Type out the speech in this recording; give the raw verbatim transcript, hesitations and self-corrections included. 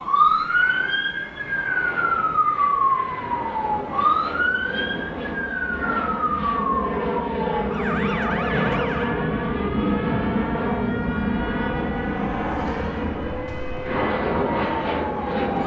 (no speech)